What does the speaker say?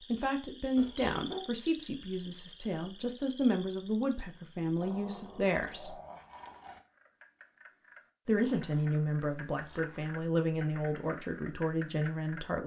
In fact, it bends down, for Seep Seep uses his tail just as the members of the woodpecker family use theirs. "There isn't any new member of the blackbird family living in the old orchard," retorted Jenny Wren tartly.